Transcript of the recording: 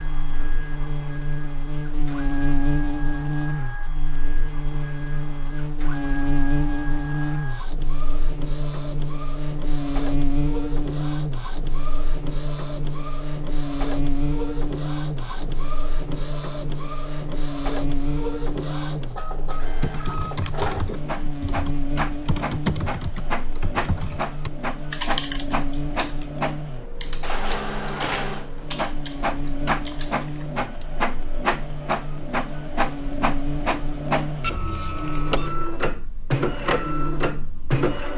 (no speech)